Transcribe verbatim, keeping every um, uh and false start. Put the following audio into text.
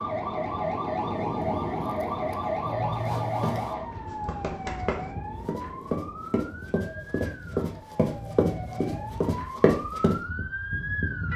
(no speech)